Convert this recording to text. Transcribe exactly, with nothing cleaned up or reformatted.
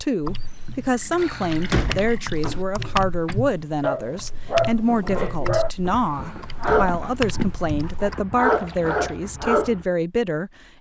too, because some claimed their trees were of harder wood than others and more difficult to gnaw, while others complained that the bark of their trees tasted very bitter